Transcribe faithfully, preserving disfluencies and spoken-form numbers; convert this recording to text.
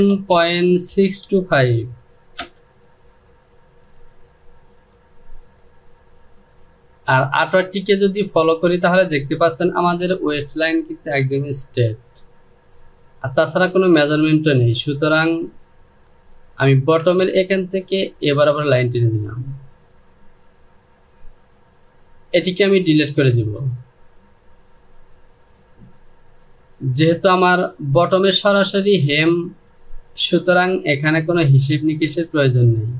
Point six to five আর আটটিকে যদি follow করি তাহলে দেখতে পাচ্ছেন আমাদের ওয়েট লাইন কিন্তু একদমই স্ট্রেট আর তাছাড়া কোনো মেজারমেন্টও নেই। সুতরাং আমি বটমের এখান থেকে এবার আবার লাইন টেনে দিলাম, এটিকে আমি ডিলিট করে দিব। যেহেতু আমার বটমের সরাসরি হেম, সুতরাং এখানে কোনো হিসেব নিকেশের প্রয়োজন নেই।